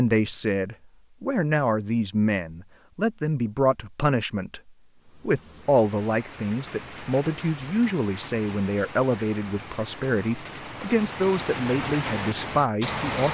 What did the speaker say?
And they said, Where now are these men? Let them be brought to punishment, with all the like things that multitudes usually say when they are elevated with prosperity against those that lately had despised the